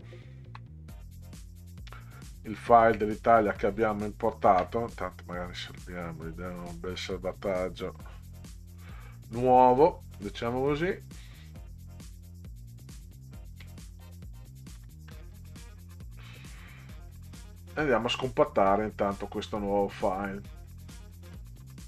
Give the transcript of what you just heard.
il file dell'Italia che abbiamo importato. Intanto magari scegliamo, gli diamo un bel salvataggio nuovo, diciamo così. Andiamo a scompattare intanto questo nuovo file.